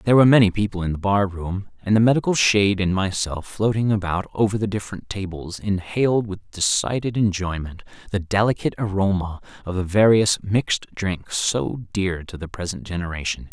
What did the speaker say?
There were many people in the bar room, and the medical shade and myself floating about over the different tables inhaled with decided enjoyment the delicate aroma of the various mixed drinks so dear to the present generation.